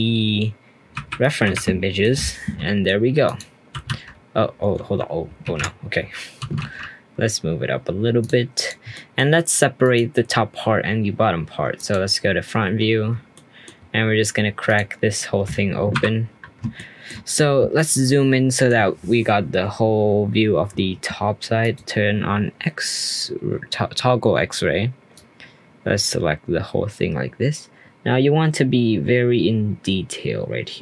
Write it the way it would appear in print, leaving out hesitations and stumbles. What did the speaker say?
the reference images, and there we go. Oh, hold on. Oh no. Okay. Let's move it up a little bit, and let's separate the top part and the bottom part. So let's go to front view, and we're just gonna crack this whole thing open. So let's zoom in so that we got the whole view of the top side. Turn on toggle X-ray. Let's select the whole thing like this. Now you want to be very in detail right here.